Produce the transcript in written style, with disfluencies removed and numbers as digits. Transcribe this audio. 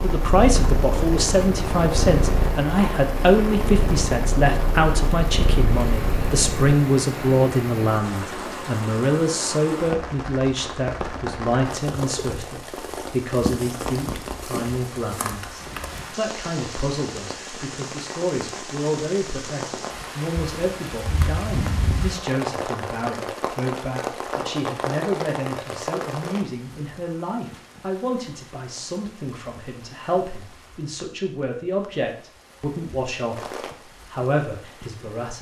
But the price of the bottle was 75 cents and I had only 50 cents left out of my chicken money. The spring was abroad in the land, and Marilla's sober, middle-aged step was lighter and swifter because of his deep, primal gladness. That kind of puzzled us, because the stories were all very pathetic, and almost everybody died. Miss Josephine Barrett wrote back that she had never read anything so amusing in her life. I wanted to buy something from him to help him in such a worthy object. Wouldn't wash off. However, his veracity